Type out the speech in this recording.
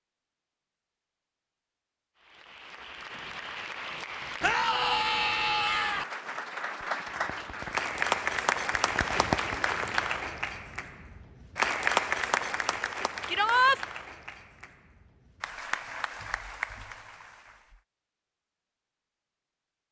(no speech)